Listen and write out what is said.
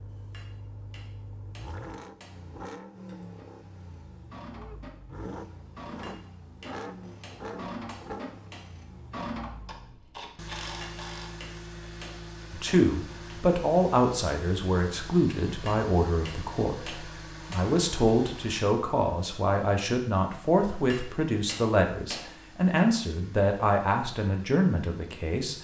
2. But all outsiders were excluded by order of the court. I was told to show cause why I should not forthwith produce the letters, and answered that I asked an adjournment of the case